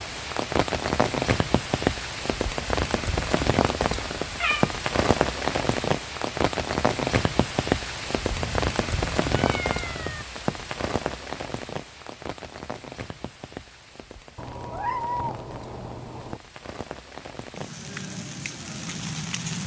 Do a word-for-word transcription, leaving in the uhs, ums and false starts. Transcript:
(no speech)